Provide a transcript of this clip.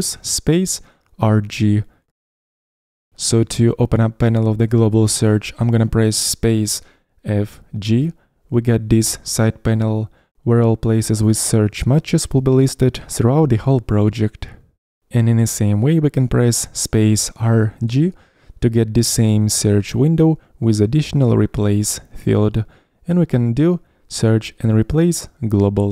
space RG. So to open up panel of the global search, I'm gonna press space FG. We get this side panel where all places with search matches will be listed throughout the whole project. And in the same way, we can press space RG to get the same search window with additional replace field. And we can do search and replace global.